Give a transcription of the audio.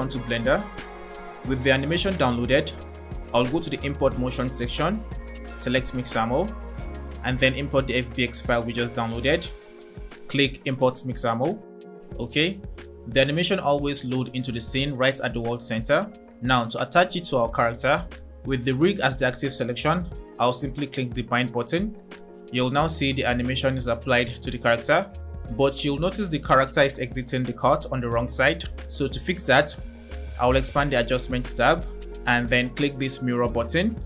onto Blender. With the animation downloaded, I'll go to the import motion section, select Mixamo, and then import the FBX file we just downloaded. Click import Mixamo. Okay, the animation always load into the scene right at the world center. Now to attach it to our character, with the rig as the active selection, I'll simply click the bind button. You'll now see the animation is applied to the character, but you'll notice the character is exiting the cart on the wrong side. So to fix that, I'll expand the adjustments tab and then click this mirror button.